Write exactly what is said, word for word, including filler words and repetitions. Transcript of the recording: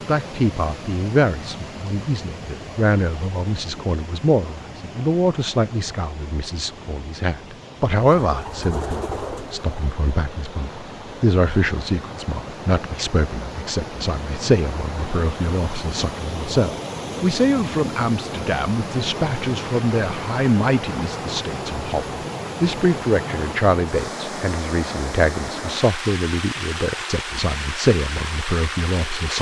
Black Peapart, being very small and easily fit, ran over while Missus Corney was moralizing, and the water slightly scalded Missus Corney's hat. "But however," said the girl, stopping for a back response, "these are official secrets, Mom, not to be spoken of except, as I might say, among the parochial officers such as myself. We sailed from Amsterdam with dispatches from their High Mighties, the States of Holland." This brief direction in Charlie Bates and his racing antagonist was softly and immediately embarrassed, except, as I might say, among the parochial officers